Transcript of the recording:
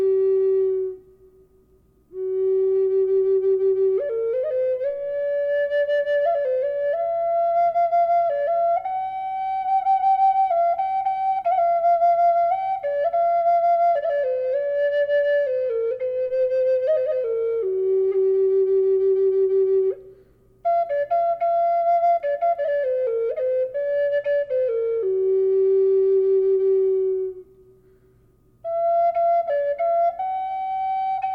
(no speech)